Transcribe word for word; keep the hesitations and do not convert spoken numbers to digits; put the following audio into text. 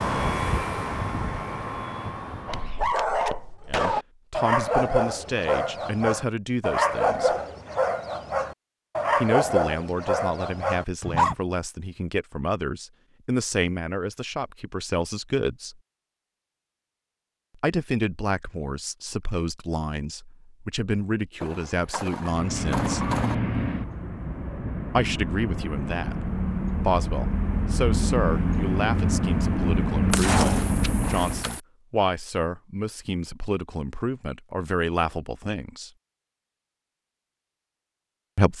Tom has been up on the stage and knows how to do those things. He knows the landlord does not let him have his land for less than he can get from others, in the same manner as the shopkeeper sells his goods. I defended Blackmore's supposed lines, which have been ridiculed as absolute nonsense. I should agree with you in that. Boswell: So, sir, you laugh at schemes of political improvement. Johnson: Why, sir, most schemes of political improvement are very laughable things. Help